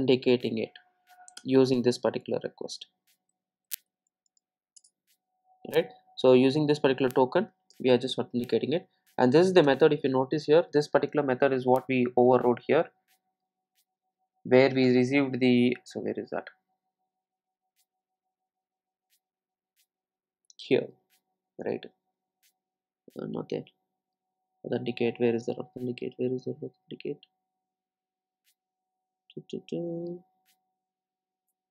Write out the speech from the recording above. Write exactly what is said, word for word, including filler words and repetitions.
indicating it using this particular request, right? So using this particular token, we are just authenticating it, and this is the method. If you notice here, this particular method is what we overrode here, where we received the, so where is that? Here, right? Uh, not there. Authenticate, where is that authenticate? Where is that authenticate?